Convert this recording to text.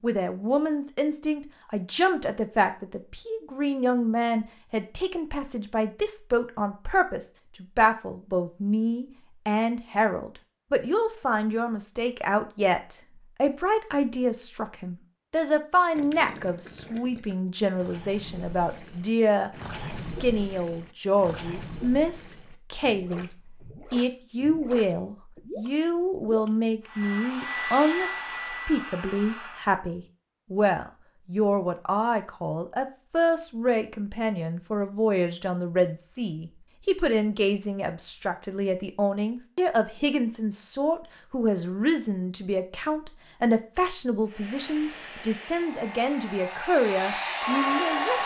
With a woman's instinct I jumped at the fact that the pea green young man had taken passage by this boat on purpose to baffle both me and Harold. But you'll find your mistake out yet." A bright idea struck him. "There's a fine knack of sweeping generalization about dear, skinny old Georgie. Miss Cayley, if you will make me unspeakably happy." "Well, you're what I call a first-rate companion for a voyage down the Red Sea," he put in, gazing abstractedly at the awnings. "Of Higginson's sort, who has risen to be a count and a fashionable physician, descends again to be a courier, you may rest